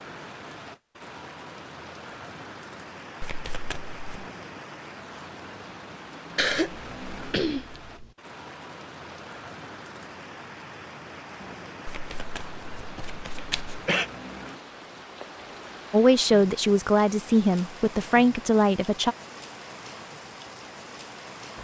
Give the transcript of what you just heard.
always showed that she was glad to see him, with the frank delight of a child.